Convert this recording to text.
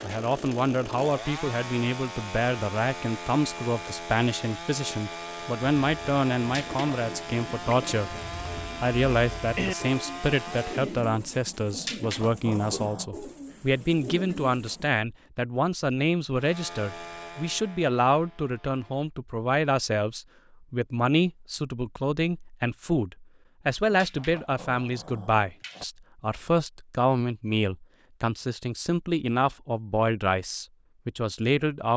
I had often wondered how our people had been able to bear the rack and thumbscrew of the Spanish Inquisition, but when my turn and my comrades came for torture, I realized that the same spirit that helped our ancestors was working in us also. We had been given to understand that once our names were registered, we should be allowed to return home to provide ourselves with money, suitable clothing, and food, as well as to bid our families goodbye. Our first government meal consisting simply enough of boiled rice, which was ladled out